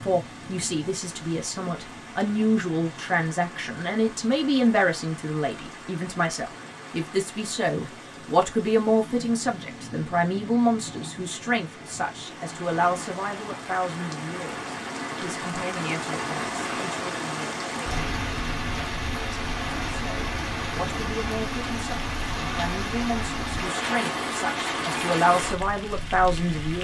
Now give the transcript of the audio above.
For, you see, this is to be a somewhat unusual transaction, and it may be embarrassing to the lady, even to myself. If this be so, what could be a more fitting subject than primeval monsters whose strength is such as to allow survival of thousands of years? His companion answered at once. What could be a more fitting subject than primeval monsters whose strength is such as to allow survival of thousands of years?